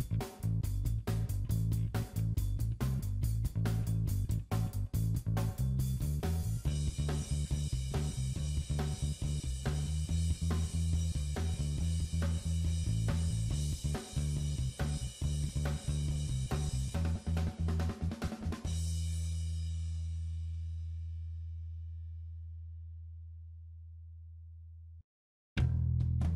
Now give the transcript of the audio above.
(no speech)